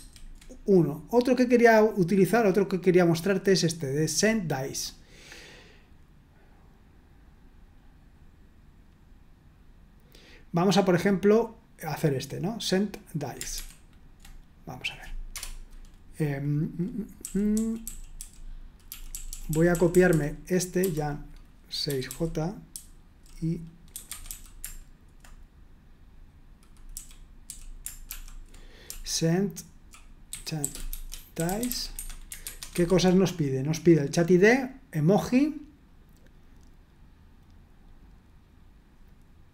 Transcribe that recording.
uno. Otro que quería utilizar, otro que quería mostrarte es este, de Send Dice. Vamos a, por ejemplo, hacer este, ¿no? Send Dice. Vamos a ver. Voy a copiarme este, ya 6J, y Send Dice. ¿Qué cosas nos pide? Nos pide el chat ID, emoji,